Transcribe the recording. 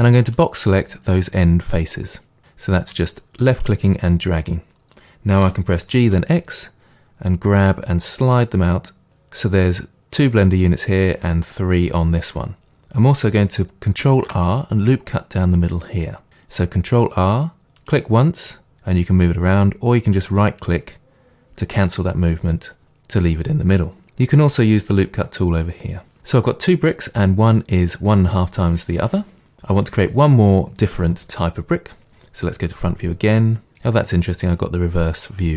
And I'm going to box select those end faces. So that's just left clicking and dragging. Now I can press G then X and grab and slide them out. So there's 2 blender units here and 3 on this one. I'm also going to Control R and loop cut down the middle here. So Control R, click once and you can move it around, or you can just right click to cancel that movement to leave it in the middle. You can also use the loop cut tool over here. So I've got 2 bricks and one is 1.5 times the other. I want to create one more different type of brick. So let's go to front view again. Oh, that's interesting, I've got the reverse view